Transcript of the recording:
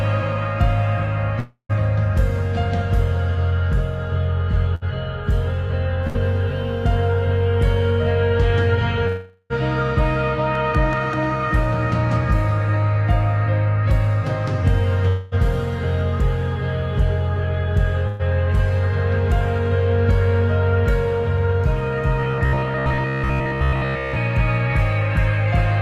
(no speech)